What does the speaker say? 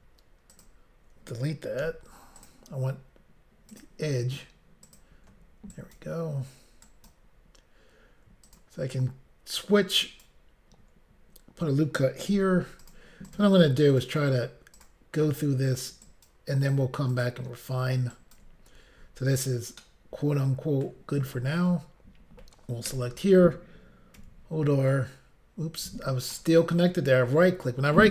delete that. I want the edge. There we go. So I can switch, put a loop cut here. So what I'm going to do is try to go through this, and then we'll come back and refine. So this is quote unquote good for now. We'll select here, hold R. Oops, I was still connected there. Right click. When I right